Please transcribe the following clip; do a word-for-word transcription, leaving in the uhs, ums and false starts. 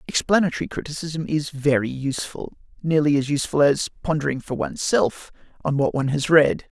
Explanatory criticism is very useful, nearly as useful as pondering for oneself on what one has read.